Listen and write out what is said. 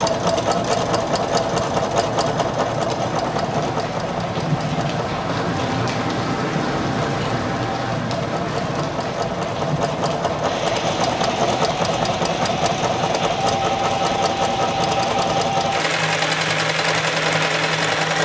(no speech)